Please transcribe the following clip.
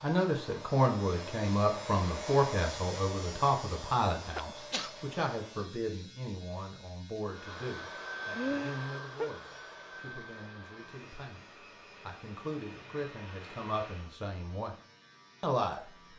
I noticed that cornwood came up from the forecastle over the top of the pilot house, which I had forbidden anyone on board to do at the beginning of the voyage to prevent injury to the paint. I concluded that Griffin had come up in the same way. A lot.